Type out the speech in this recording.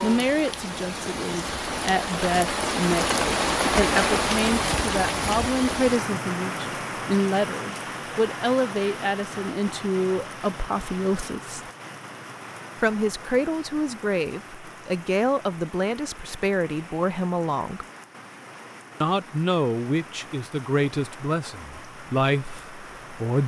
The Marriott suggested is, at best, negative, and appertains to that hobbling criticism which, in letters, would elevate Addison into apotheosis. From his cradle to his grave, a gale of the blandest prosperity bore him along. Not know which is the greatest blessing, life or